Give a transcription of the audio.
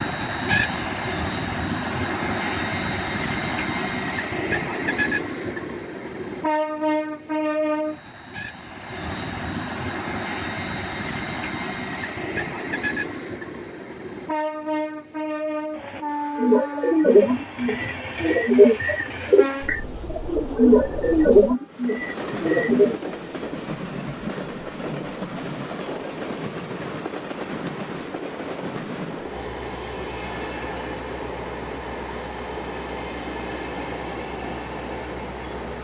(no speech)